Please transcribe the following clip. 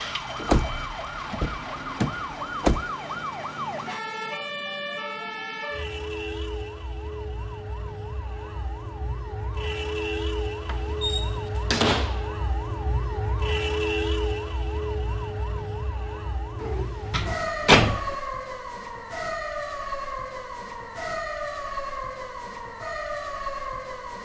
(no speech)